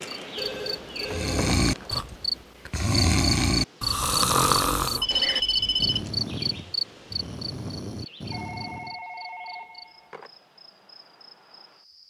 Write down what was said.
(no speech)